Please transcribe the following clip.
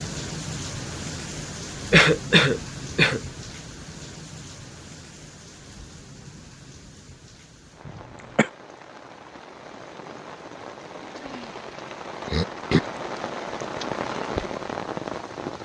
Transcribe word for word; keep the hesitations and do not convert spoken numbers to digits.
(no speech)